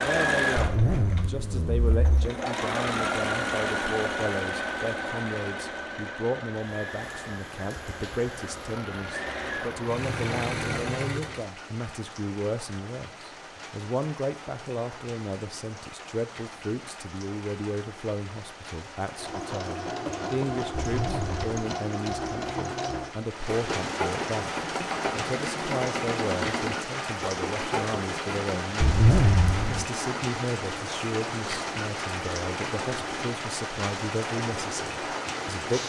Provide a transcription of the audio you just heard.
There they were, just as they were let gently down on the ground by the poor fellows, their comrades, who brought them on their backs from the camp with the greatest tenderness, but who were not allowed to remain with them. Matters grew worse and worse, as one great battle after another sent its dreadful fruits to the already overflowing hospital at Scutari. The English troops were in an enemy's country, and a poor country at that. Whatever supplies there were had been taken by the Russian armies for their own needs. Mr. Sidney Herbert assured Miss Nightingale that the hospitals were supplied with every necessary. As a book